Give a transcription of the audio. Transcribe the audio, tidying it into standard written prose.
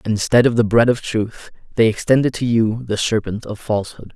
Instead of the bread of truth, they extended to you the serpent of falsehood.